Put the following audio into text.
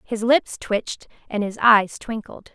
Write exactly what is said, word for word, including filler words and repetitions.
His lips twitched and his eyes twinkled.